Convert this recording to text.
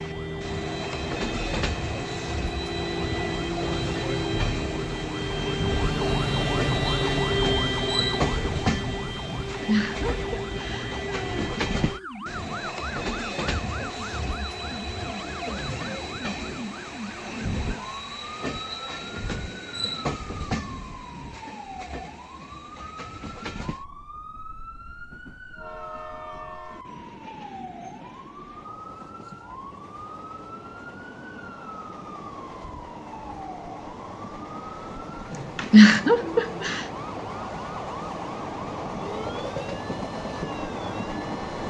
(no speech)